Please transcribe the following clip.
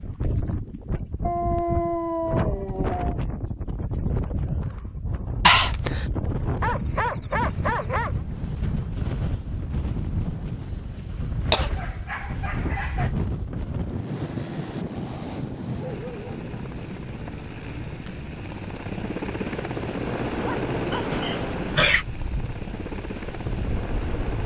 (no speech)